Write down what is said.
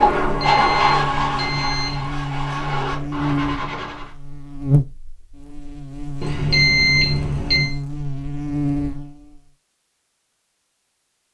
(no speech)